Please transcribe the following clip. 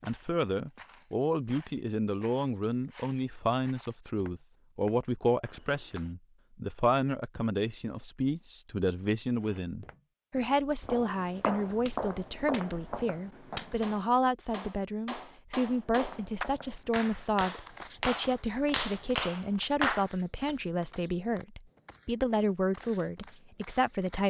And further, all beauty is in the long run only fineness of truth, or what we call expression, the finer accommodation of speech to that vision within. Her head was still high and her voice still determinedly clear, but in the hall outside the bedroom, Susan burst into such a storm of sobs that she had to hurry to the kitchen and shut herself in the pantry lest they be heard. Read the letter word for word, except for the title.